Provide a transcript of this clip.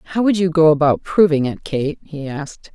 "How would you go about proving it, Kate?" he asked.